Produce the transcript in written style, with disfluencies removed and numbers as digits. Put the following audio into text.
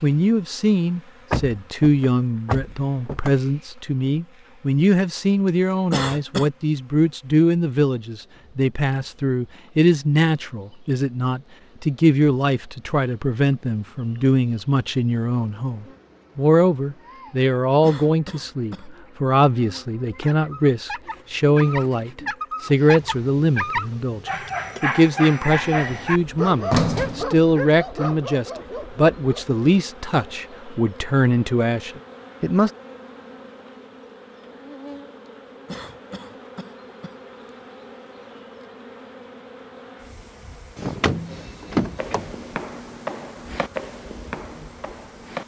"When you have seen," said 2 young Breton peasants to me, "when you have seen with your own eyes what these brutes do in the villages they pass through, it is natural, is it not, to give your life to try to prevent them from doing as much in your own home. Moreover, they are all going to sleep, for obviously they cannot risk showing a light. Cigarettes are the limit of indulgence. It gives the impression of a huge mummy, still erect and majestic, but which the least touch would turn into ashes. It must